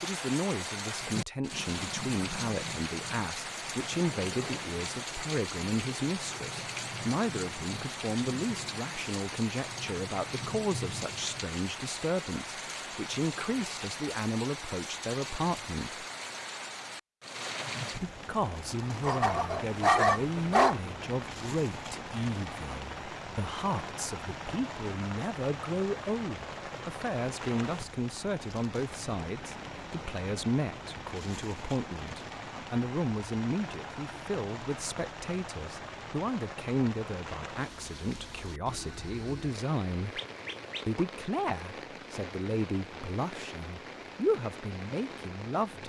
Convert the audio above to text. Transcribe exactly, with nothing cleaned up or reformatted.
It is the noise of this contention between Pallet and the ass which invaded the ears of Peregrine and his mistress, neither of whom could form the least rational conjecture about the cause of such strange disturbance, which increased as the animal approached their apartment. Because in Haran there is no knowledge of great evil, the hearts of the people never grow old. Affairs being thus concerted on both sides, the players met according to appointment, and the room was immediately filled with spectators, who either came thither by accident, curiosity, or design. "I declare," said the lady, blushing, "you have been making love to